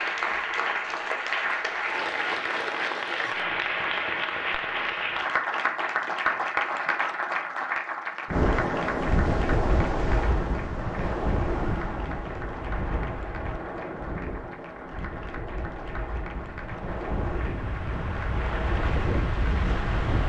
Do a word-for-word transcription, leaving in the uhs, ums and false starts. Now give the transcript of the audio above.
(no speech)